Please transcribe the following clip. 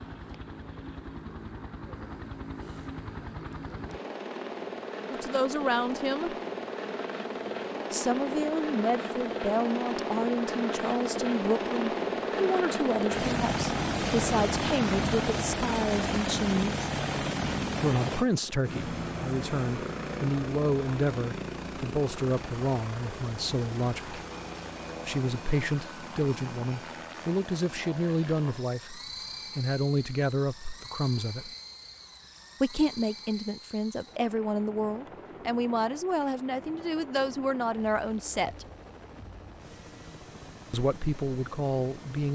To those around him. Somerville, Medford, Belmont, Arlington, Charleston, Brooklyn, and one or two others perhaps, besides Cambridge with its spires and chimneys. "You're not a prince, Turkey," I returned, in the low endeavor to bolster up the wrong with my silly logic. She was a patient, diligent woman, who looked as if she had nearly done with life, and had only to gather up the crumbs of it. "We can't make intimate friends of everyone in the world, and we might as well have nothing to do with those who are not in our own set." "Is what people would call being